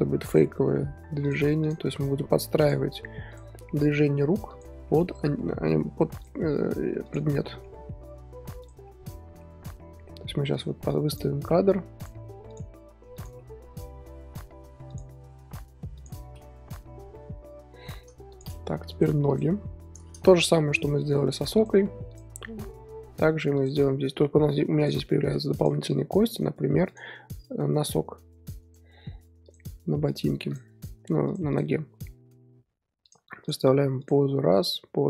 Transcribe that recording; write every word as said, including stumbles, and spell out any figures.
Это будет фейковое движение, то есть мы будем подстраивать движение рук под, под э, предмет. То есть мы сейчас вот выставим кадр. Так, теперь ноги. То же самое, что мы сделали с осокой. Также мы сделаем здесь, только у, нас, у меня здесь появляются дополнительные кости, например, носок на ботинке, ну, на ноге. Выставляем позу раз, позу.